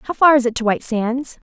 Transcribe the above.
How far is it to White Sands?